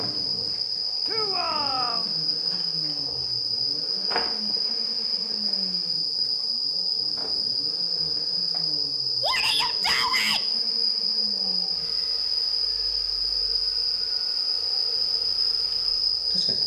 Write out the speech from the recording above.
That's it.